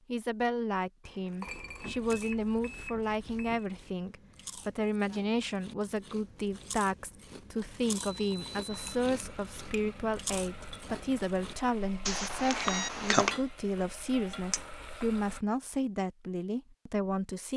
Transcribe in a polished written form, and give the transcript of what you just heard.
Isabel liked him. She was in the mood for liking everything, but her imagination was a good deal taxed to think of him as a source of spiritual aid. But Isabel challenged this assertion with a good deal of seriousness. "You must not say that, Lily. What I want to see